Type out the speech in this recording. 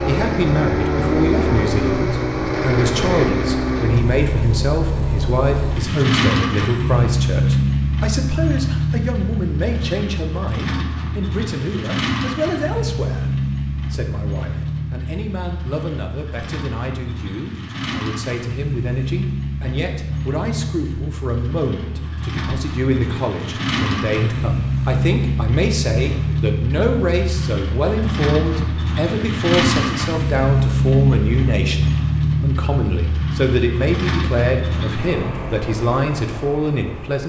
He had been married before he left New Zealand, and was childless when he made for himself and his wife his homestead of Little Christchurch. I suppose a young woman may change her mind in Britannula as well as elsewhere, said my wife. And any man love another better than I do you? I would say to him with energy. And yet would I scruple for a moment to deposit you in the college when the day had come. I think I may say that no race so well informed ever before set itself down to form a new nation, uncommonly, so that it may be declared of him that his lines had fallen in pleasant